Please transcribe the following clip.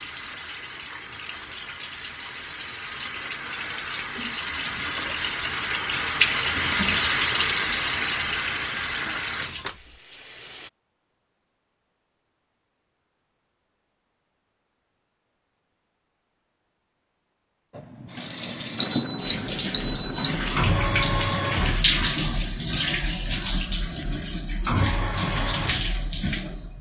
(no speech)